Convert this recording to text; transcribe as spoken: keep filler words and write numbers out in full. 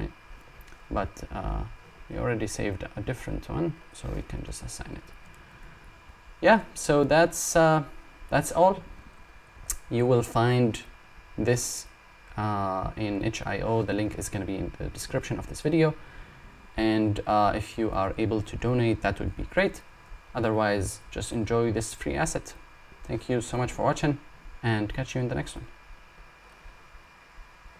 but uh, we already saved a different one, so we can just assign it. Yeah, so that's uh, that's all. You will find this uh, in itch dot i o. The link is going to be in the description of this video, and uh, if you are able to donate, that would be great. Otherwise, just enjoy this free asset. Thank you so much for watching, and catch you in the next one.